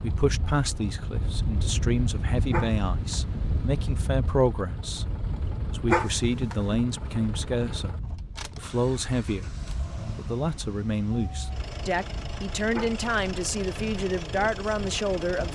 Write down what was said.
We pushed past these cliffs into streams of heavy bay ice, making fair progress. As we proceeded, the lanes became scarcer, the flows heavier, but the latter remained loose. Jack, he turned in time to see the fugitive dart around the shoulder of